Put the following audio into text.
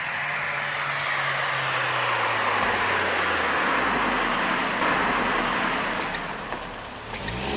(no speech)